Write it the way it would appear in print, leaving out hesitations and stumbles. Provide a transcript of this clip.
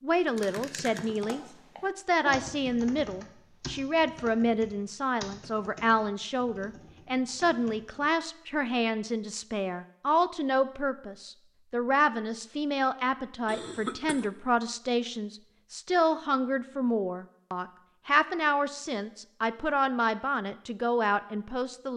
"Wait a little," said Neely. "What's that I see in the middle?" She read for a minute in silence over Alan's shoulder, and suddenly clasped her hands in despair, all to no purpose. The ravenous female appetite for tender protestations still hungered for more. Half an hour since I put on my bonnet to go out and post the